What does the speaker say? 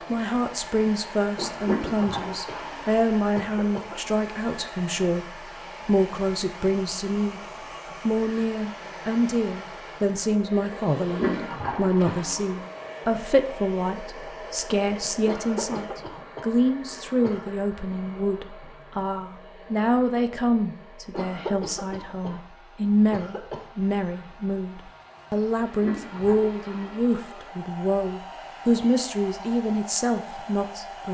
My heart springs first and plunges, ere my hand strike out from shore. More close it brings to me, more near and dear than seems my fatherland, my mother sea. A fitful light, scarce yet in sight, gleams through the opening wood. Ah, now they come to their hillside home, in merry, merry mood. A labyrinth walled and roofed with woe, whose mysteries even itself not